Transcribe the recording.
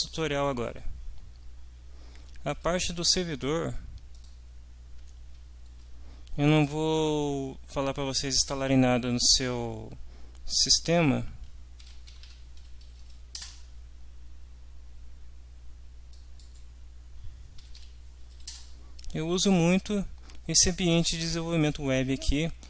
tutorial agora. A parte do servidor, eu não vou falar para vocês instalarem nada no seu sistema. Eu uso muito esse ambiente de desenvolvimento web aqui